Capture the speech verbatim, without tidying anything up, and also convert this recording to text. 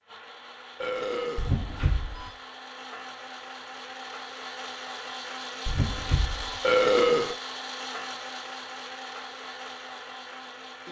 (no speech)